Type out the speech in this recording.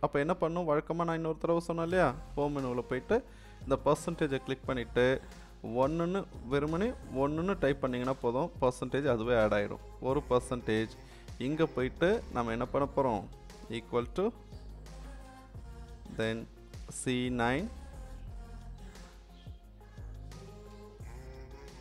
அப்போ என்ன பண்ணும், வழக்கமாக நான் இன்னொரு தடவை சொன்னேன் இல்லையா, ஹோம் மெனுவில் போயிட்டு இந்த பர்சன்டேஜை கிளிக் பண்ணிவிட்டு 1ன்னு வெறுமனே 1ன்னு டைப் பண்ணிங்கன்னா போதும், பர்சன்டேஜ் அதுவே ஆட் ஆகிடும். ஒரு பர்சன்டேஜ் இங்கே போயிட்டு நம்ம என்ன பண்ண போகிறோம், ஈக்குவல் டு தென் C9